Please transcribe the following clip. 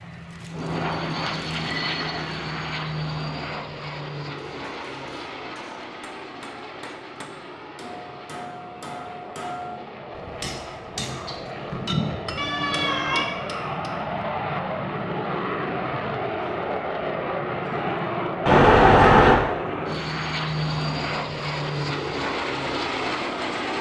(no speech)